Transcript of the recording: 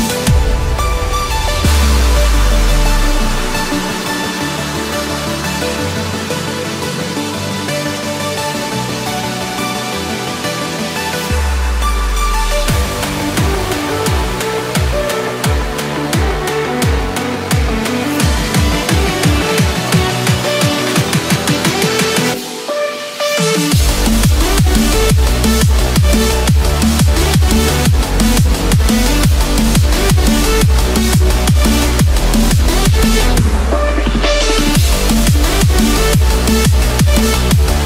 (no speech)